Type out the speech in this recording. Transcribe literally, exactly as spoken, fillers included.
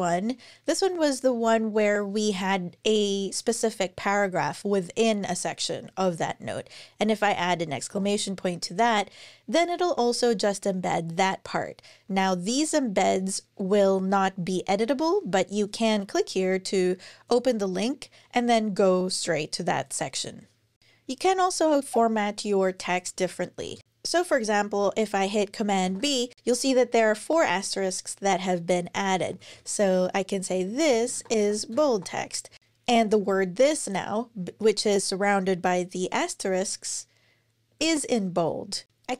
one. This one was the one where we had a specific paragraph within a section of that note. And if I add an exclamation point to that, then it'll also just embed that part. Now, these embeds will not be editable, but you can click here to open the link and then go straight to that section. You can also format your text differently. So for example, if I hit Command B, you'll see that there are four asterisks that have been added. So I can say this is bold text. And the word this now, which is surrounded by the asterisks, is in bold. I